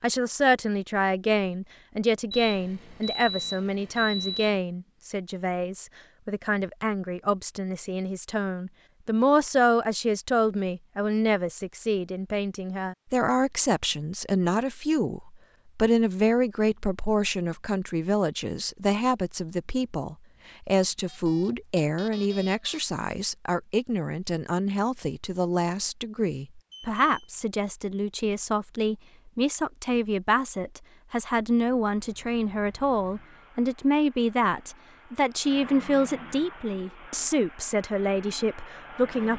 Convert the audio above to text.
I shall certainly try again, and yet again, and ever so many times again," said Gervase, with a kind of angry obstinacy in his tone. "The more so as she has told me I will never succeed in painting her." "There are exceptions, and not a few. But in a very great proportion of country villages the habits of the people, as to food, air, and even exercise, are ignorant and unhealthy to the last degree." "Perhaps," suggested Lucia softly, "Miss Octavia Bassett has had no one to train her at all, and it may be that she even feels it deeply." "Soup," said her ladyship, looking up